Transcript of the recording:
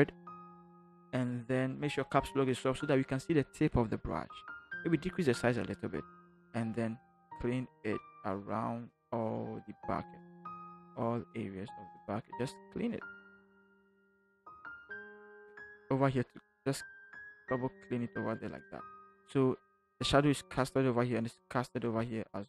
and then make sure caps lock is off so that we can see the tip of the brush. Maybe decrease the size a little bit, and then clean it around all the bucket, all areas of the bucket. Just clean it. Over here to just double clean it over there like that. So the shadow is casted over here and it's casted over here as